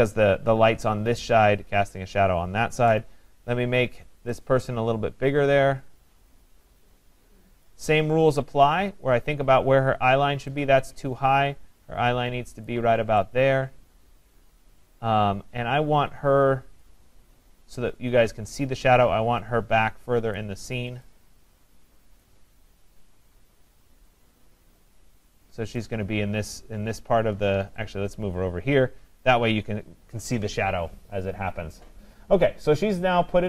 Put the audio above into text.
As the light's on this side, casting a shadow on that side. Let me make this person a little bit bigger there. Same rules apply where I think about where her eye line should be. That's too high. Her eye line needs to be right about there. And I want her, so that you guys can see the shadow, I want her back further in the scene. So she's going to be in this part of the, actually let's move her over here. That way you can see the shadow as it happens. Okay, so she's now put it